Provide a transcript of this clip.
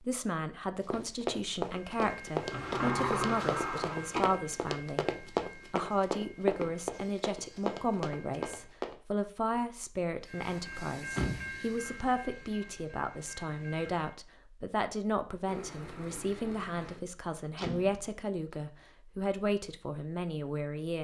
This man had the constitution and character not of his mother's but of his father's family, a hardy, rigorous, energetic Montgomery race, full of fire, spirit and enterprise. He was the perfect beauty about this time, no doubt, but that did not prevent him from receiving the hand of his cousin Henrietta Kaluga, who had waited for him many a weary year.